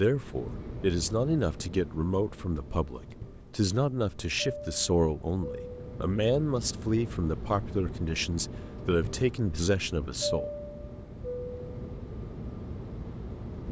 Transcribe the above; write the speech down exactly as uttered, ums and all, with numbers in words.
Therefore, it is not enough to get remote from the public. 'Tis not enough to shift the soil only. A man must flee from the popular conditions that have taken possession of his soul.